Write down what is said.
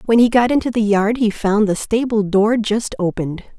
When he got into the yard, he found the stable door just opened.